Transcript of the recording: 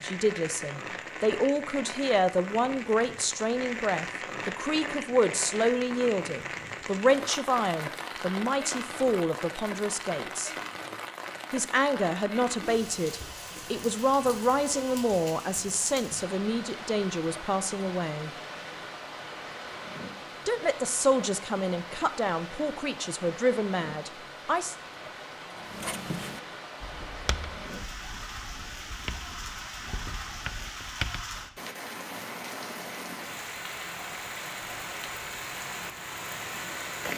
She did listen. They all could hear the one great straining breath, the creak of wood slowly yielding, the wrench of iron, the mighty fall of the ponderous gates. His anger had not abated. It was rather rising the more as his sense of immediate danger was passing away. "Don't let the soldiers come in and cut down poor creatures who are driven mad.